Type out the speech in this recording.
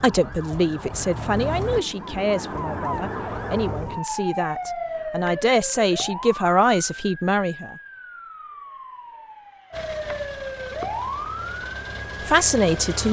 I don't believe it, said Fanny. I know she cares for my brother. Anyone can see that. And I dare say she'd give her eyes if he'd marry her. Fascinated to